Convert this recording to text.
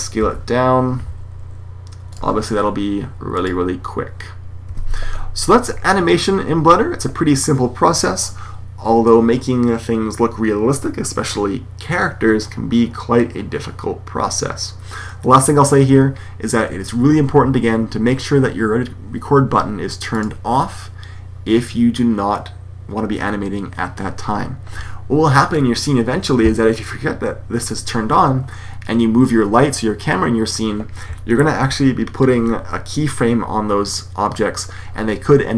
scale it down. Obviously that'll be really, really quick. So that's animation in Blender. It's a pretty simple process, although making things look realistic, especially characters, can be quite a difficult process. The last thing I'll say here is that it is really important, again, to make sure that your record button is turned off if you do not want to be animating at that time. What will happen in your scene eventually is that if you forget that this is turned on and you move your lights or your camera in your scene, you're going to actually be putting a keyframe on those objects, and they could end